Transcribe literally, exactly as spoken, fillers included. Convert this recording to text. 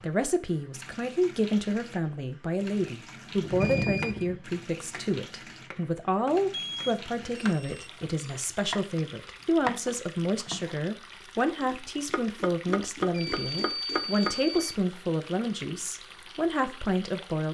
The recipe was kindly given to her family by a lady who bore the title here prefixed to it, and with all who have partaken of it, it is an especial favourite. Two ounces of moist sugar, one half teaspoonful of minced lemon peel, one tablespoonful of lemon juice, one half pint of boiled